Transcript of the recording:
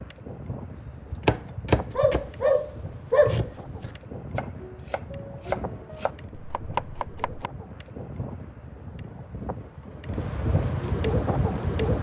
(no speech)